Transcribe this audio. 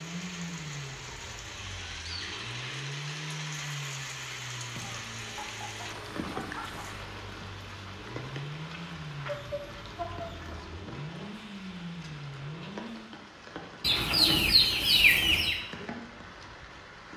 (no speech)